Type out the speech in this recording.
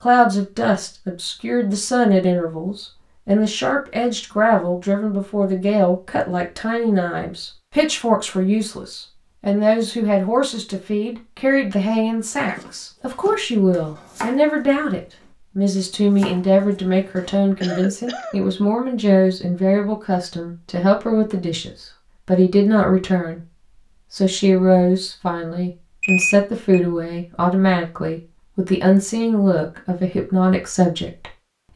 Clouds of dust obscured the sun at intervals, and the sharp-edged gravel driven before the gale cut like tiny knives. Pitchforks were useless, and those who had horses to feed carried the hay in sacks. "Of course you will. I never doubt it." Mrs. Toomey endeavored to make her tone convincing. It was Mormon Joe's invariable custom to help her with the dishes, but he did not return. So she arose, finally, and set the food away, automatically, with the unseeing look of a hypnotic subject.